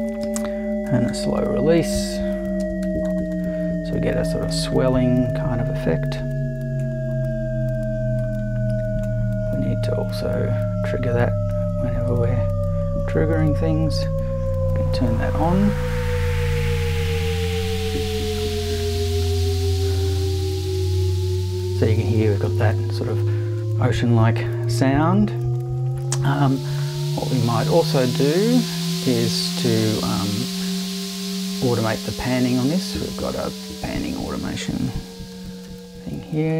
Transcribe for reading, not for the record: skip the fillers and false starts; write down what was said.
and a slow release. So we get a sort of swelling kind of effect. We need to also trigger that whenever we're triggering things. We can turn that on. So you can hear we've got that sort of ocean-like sound. What we might also do is to automate the panning on this. We've got a panning automation thing here.